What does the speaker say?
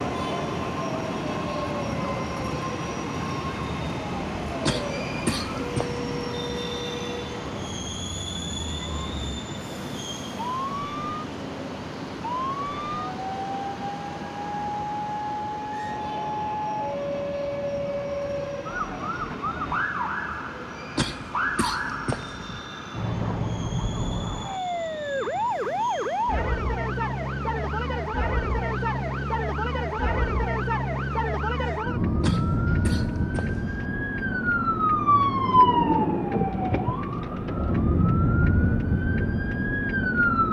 (no speech)